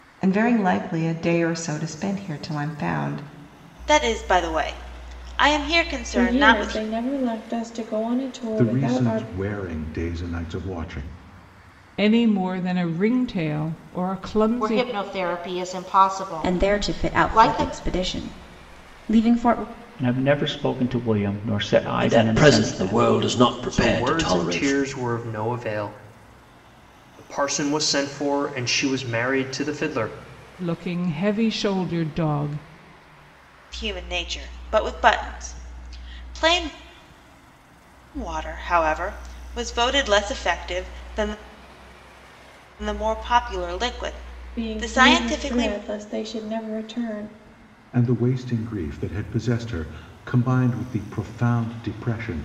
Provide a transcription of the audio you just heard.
and very likely a day or so to spend here till I'm found. That is, by the way, I am here concerned not with... They never left us to go on a tour the without our... wearing days and nights of watching. Any more than a ringtail or a clumsy... Where hypnotherapy is impossible. And there to fit out for the expedition. Leaving Fort... And I've never spoken to William, nor set eyes on him. At present, the world is not prepared to tolerate... So words and tears were of no avail. The parson was sent for, and she was married to the fiddler. Looking heavy-shouldered dog. Human nature, but with buttons. Plain water, however, was voted less effective than the more popular liquid. The scientifically lest they should never return. And the wasting grief that had possessed her, combined with the profound depression